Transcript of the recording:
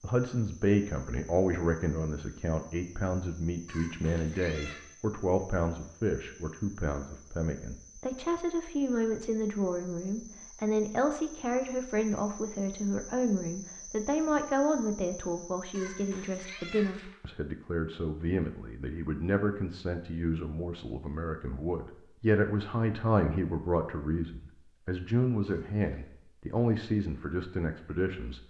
Hudson's Bay Company always reckoned on this account 8 pounds of meat to each man a day, or 12 pounds of fish, or 2 pounds of pemmican. They chatted a few moments in the drawing room, and then Elsie carried her friend off with her to her own room, that they might go on with their talk while she was getting dressed for dinner. Had declared so vehemently that he would never consent to use a morsel of American wood. Yet it was high time he were brought to reason. As June was at hand, the only season for distant expeditions,